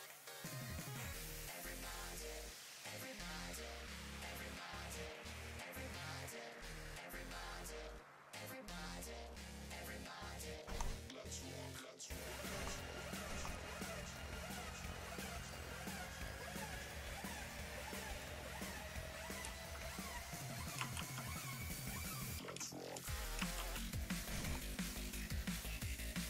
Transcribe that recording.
(no speech)